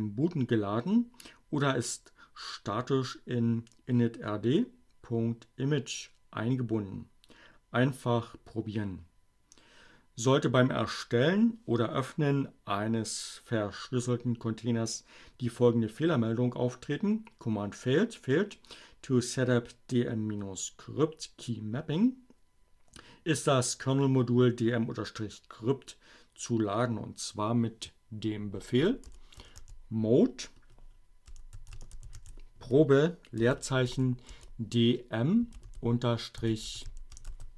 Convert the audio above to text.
Boden geladen oder ist statisch in initrd.image eingebunden. Einfach probieren. Sollte beim Erstellen oder Öffnen eines verschlüsselten Containers die folgende Fehlermeldung auftreten: Command failed to setup dm-crypt key mapping, ist das Kernel-Modul dm-crypt zu laden, und zwar mit dem Befehl mode probe Leerzeichen dm-crypt